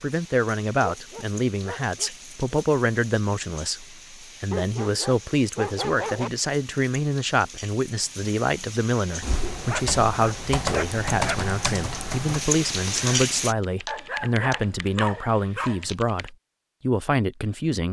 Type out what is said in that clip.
prevent their running about and leaving the hats, Popopo rendered them motionless. And then he was so pleased with his work that he decided to remain in the shop and witness the delight of the milliner when she saw how daintily her hats were now trimmed. Even the policemen slumbered slyly, and there happened to be no prowling thieves abroad. You will find it confusing